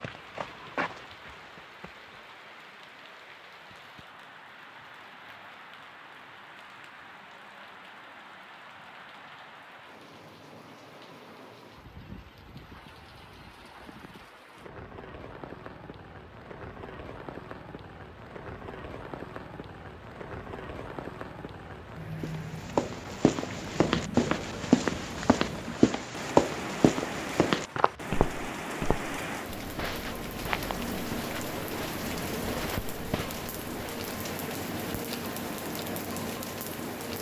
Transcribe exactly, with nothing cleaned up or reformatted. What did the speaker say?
(no speech)